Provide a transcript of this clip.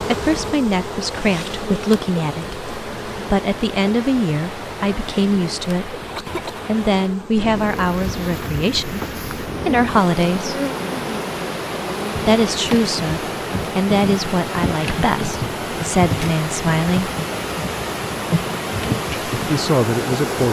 At first my neck was cramped with looking at it, but at the end of a year I became used to it. And then we have our hours of recreation and our holidays. That is true, sir, and that is what I like best, said the man, smiling. He saw that it was a portrait